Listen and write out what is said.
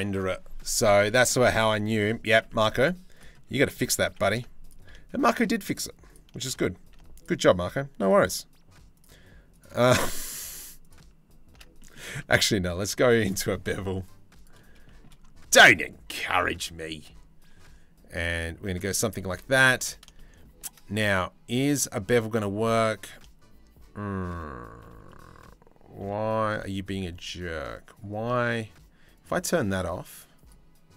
render it. So that's how I knew. Yep, Marco, you got to fix that, buddy. And Marco did fix it, which is good. Good job, Marco. No worries. Actually, no. Let's go into a bevel. Don't encourage me. And we're going to go something like that. Now, is a bevel going to work? Why are you being a jerk? Why? If I turn that off,